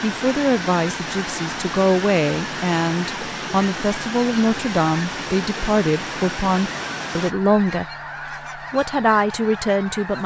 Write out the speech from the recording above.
He further advised the gypsies to go away, and on the festival of Notre Dame they departed for Pont a little longer. What had I to return to but